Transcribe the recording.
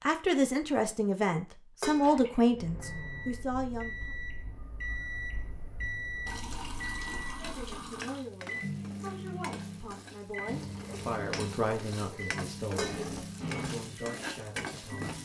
After this interesting event, some old acquaintance who saw a young "How's your wife, Punk, my boy?" "Fire, we're driving up into the stove."